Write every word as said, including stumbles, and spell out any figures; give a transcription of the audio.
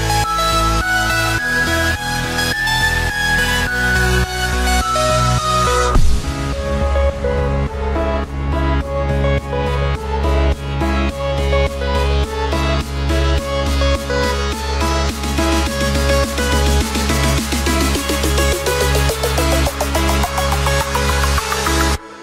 (no speech)